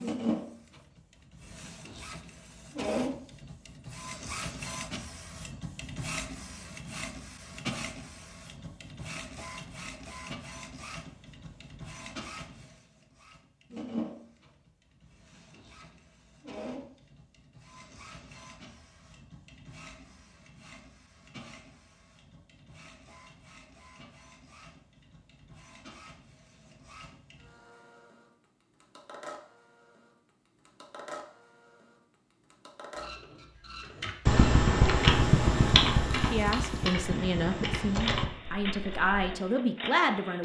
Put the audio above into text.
He asked, innocently enough, it seemed. "Scientific eye, till they'll be glad to run